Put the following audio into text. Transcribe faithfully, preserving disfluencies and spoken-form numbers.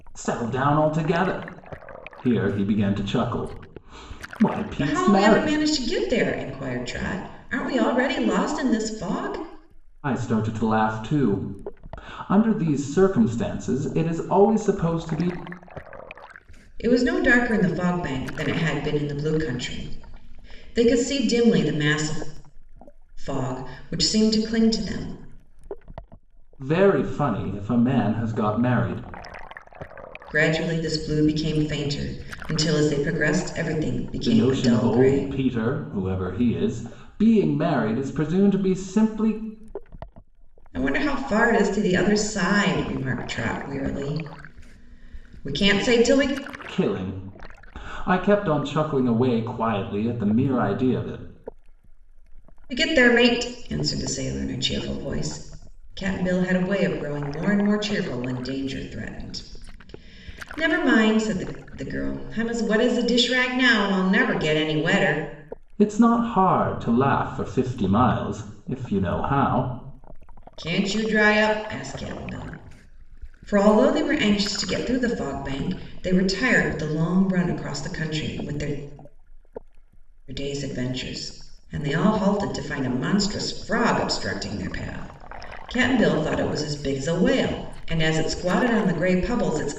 settle down altogether. Here he began to chuckle. Why, Pete's How will we ever manage to get there? Inquired Trot. Aren't we already lost in this fog? I started to laugh too. Under these circumstances, it is always supposed to be... It was no darker in the fog bank than it had been in the Blue Country. They could see dimly the mass of fog which seemed to cling to them. Very funny if a man has got married. Gradually this blue became fainter, until as they progressed everything became the notion a dull of gray. Old Peter, whoever he is, being married is presumed to be simply... I wonder how far it is to the other side, remarked Trot wearily. We can't say till we... Killing. I kept on chuckling away quietly at the mere idea of it. We get there, mate, answered the sailor in a cheerful voice. Cap'n Bill had a way of growing more and more cheerful when danger threatened. Never mind, said the, the girl. I'm as wet as a dish rag now, and I'll never get any wetter. It's not hard to laugh for fifty miles, if you know how. Can't you dry up? Asked Cap'n Bill. For although they were anxious to get through the fog bank, they were tired with the long run across the country with their, their day's adventures, and they all halted to find a monstrous frog obstructing their path. Cap'n Bill thought it was as big as a whale, and as it squatted on the gray pebbles, its